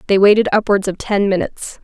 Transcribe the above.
They waited upwards of 10 minutes.